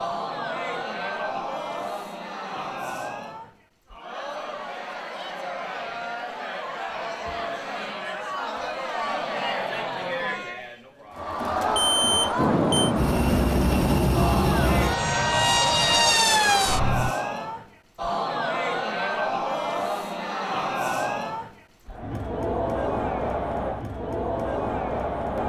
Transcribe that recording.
(no speech)